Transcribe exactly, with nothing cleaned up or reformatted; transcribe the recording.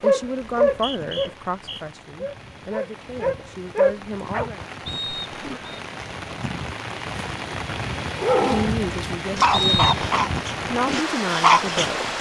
And she would have gone farther if Crocs pressed you, and I declared that she regarded him already. He knew that he just realized. Now he denied the debate.